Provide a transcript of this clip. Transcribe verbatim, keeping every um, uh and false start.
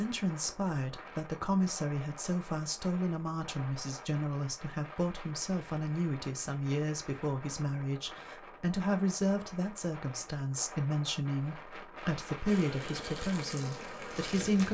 then transpired that the commissary had so far stolen a march on Missus General as to have bought himself an annuity some years before his marriage, and to have reserved that circumstance in mentioning, at the period of his proposal, that his income